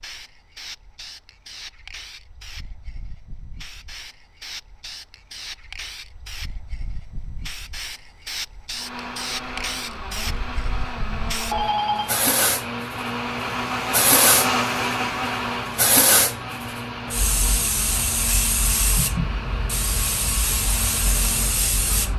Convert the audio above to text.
(no speech)